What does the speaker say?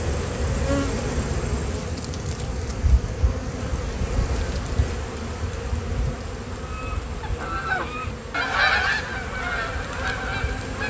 (no speech)